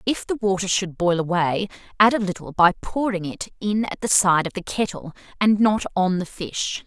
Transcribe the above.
If the water should boil away, add a little by pouring it in at the side of the kettle and not on the fish.